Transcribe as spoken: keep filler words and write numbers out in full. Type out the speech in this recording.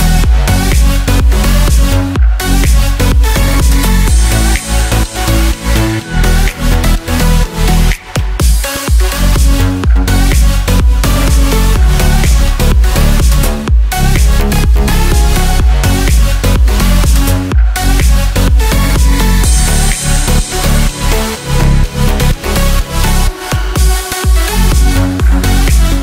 (no speech)